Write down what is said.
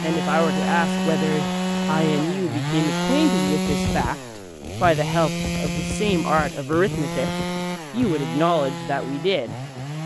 And if I were to ask whether I and you became acquainted with this fact by the help of the same art of arithmetic, you would acknowledge that we did.